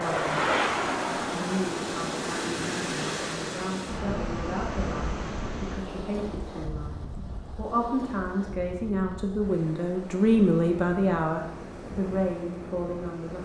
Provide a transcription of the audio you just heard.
Or oftentimes gazing out of the window dreamily by the hour, the rain falling on the